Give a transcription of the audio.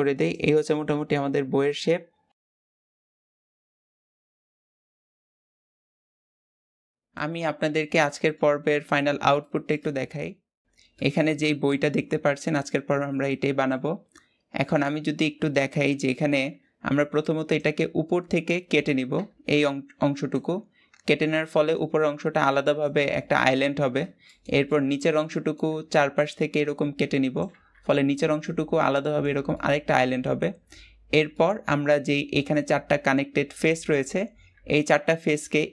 করে দেই। এই হচ্ছে মোটামুটি আমাদের বইয়ের শেপ। আমি আপনাদেরকে আজকের পর্বের ফাইনাল আউটপুটটা একটু দেখাই। এখানে যেই বইটা দেখতে পাচ্ছেন আজকের পর্বে আমরা এটাই বানাবো। এখন আমি যদি একটু দেখাই যে এখানে আমরা প্রথমত এটাকে উপর থেকে কেটে নিব, এই অংশটুকু কেটে নেওয়ার ফলে উপরের অংশটা আলাদাভাবে একটা আইল্যান্ড হবে। এরপর নিচের অংশটুকু চারপাশ থেকে এরকম কেটে নিব, ফলে নিচের অংশটুকু আলাদাভাবে এরকম আরেকটা আইল্যান্ড হবে। এরপর আমরা যেই এখানে 4টা কানেক্টেড ফেস রয়েছে, এই 4টা ফেসকে